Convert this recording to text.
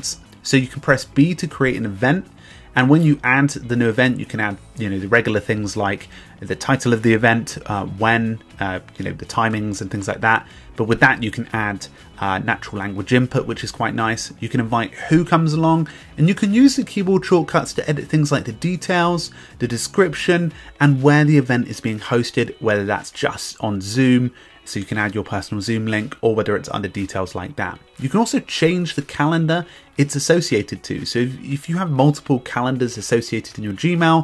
So you can press B to create an event, and when you add the new event, you can add, the regular things like the title of the event, when, the timings and things like that. But with that, you can add natural language input, which is quite nice. You can invite who comes along, and you can use the keyboard shortcuts to edit things like the details, the description, and where the event is being hosted, whether that's just on Zoom, so you can add your personal Zoom link, or whether it's under details like that. You can also change the calendar it's associated to. So if you have multiple calendars associated in your Gmail,